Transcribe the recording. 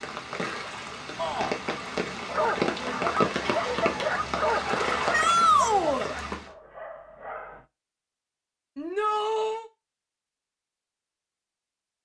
(no speech)